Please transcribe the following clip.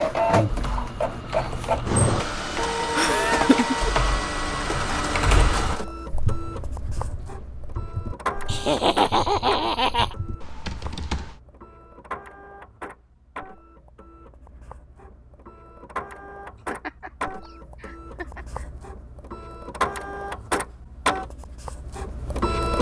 (no speech)